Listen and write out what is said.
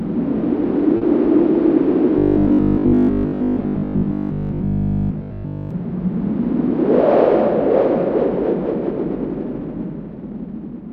(no speech)